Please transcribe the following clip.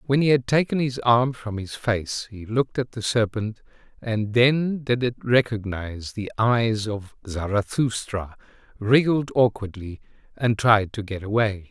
When he had taken his arm from his face, he looked at the serpent, and then did it recognize the eyes of Zarathustra, wriggled awkwardly, and tried to get away.